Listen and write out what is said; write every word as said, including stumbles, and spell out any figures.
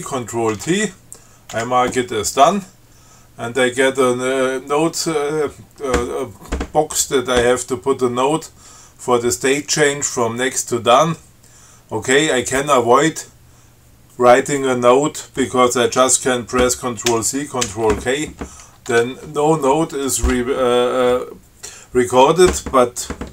Control T. I mark it as done, and I get a uh, note uh, uh, a box that I have to put a note for the state change from next to done. Okay, I can avoid writing a note because I just can press Control C, Control K. Then no note is re uh, uh, recorded, but